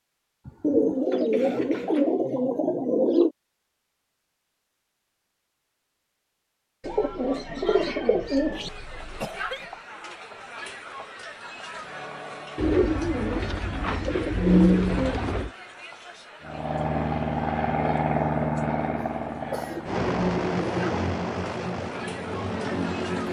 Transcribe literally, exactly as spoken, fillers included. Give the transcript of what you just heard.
(no speech)